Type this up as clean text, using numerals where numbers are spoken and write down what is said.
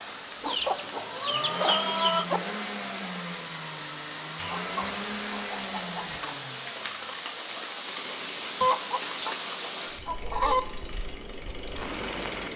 (no speech)